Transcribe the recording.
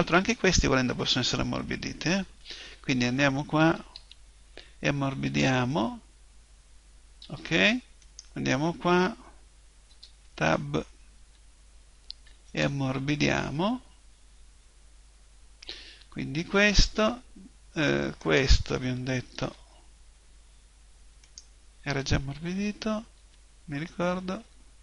Anche questi volendo possono essere ammorbiditi, quindi andiamo qua e ammorbidiamo, ok, andiamo qua, tab e ammorbidiamo, quindi questo abbiamo detto era già ammorbidito, mi ricordo,